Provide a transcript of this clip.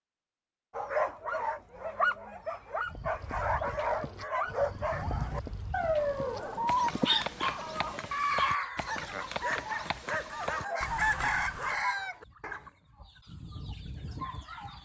(no speech)